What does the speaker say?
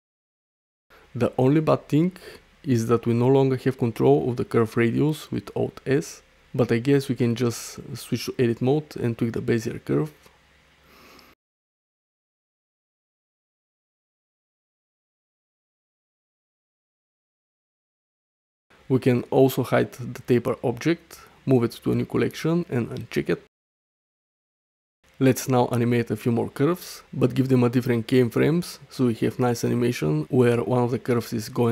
The only bad thing is that we no longer have control of the curve radius with Alt S, but I guess we can just switch to edit mode and tweak the Bezier curve. We can also hide the taper object, move it to a new collection and uncheck it. Let's now animate a few more curves, but give them a different keyframes, so we have nice animation where one of the curves is going